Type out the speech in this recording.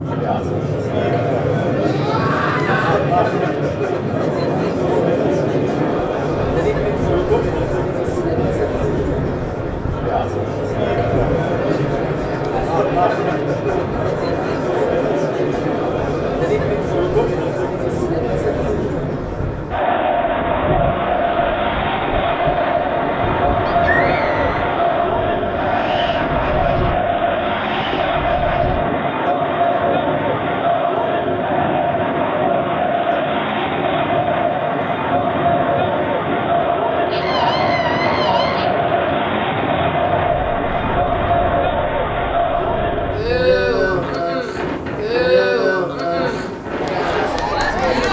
(no speech)